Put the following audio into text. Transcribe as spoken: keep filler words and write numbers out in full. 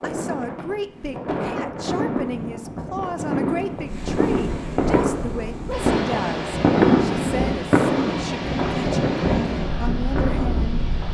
I saw a great big cat sharpening his claws on a great big tree, just the way Pussy does. She said as soon as she could catch her breath. On the other hand,